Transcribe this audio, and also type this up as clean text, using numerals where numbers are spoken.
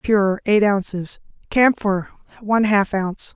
pure 8 ounces. Camphor 1/2 ounce.